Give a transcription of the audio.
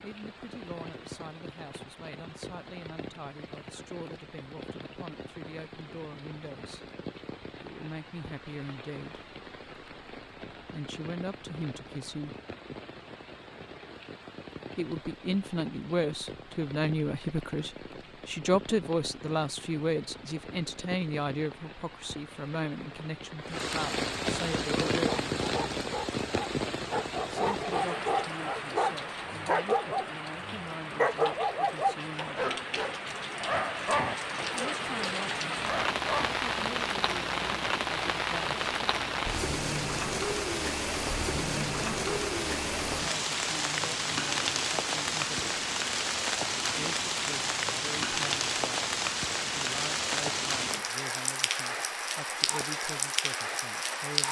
The pretty lawn at the side of the house was made unsightly and untidy by the straw that had been wafted upon it through the open door and windows. It will make me happier indeed. And she went up to him to kiss him. It would be infinitely worse to have known you a hypocrite. She dropped her voice at the last few words, as if entertaining the idea of hypocrisy for a moment in connection with her father, save for the virgins. Save for the doctor to make himself, and they looked at it and make her mind was not concerning her. This time every present circumstance.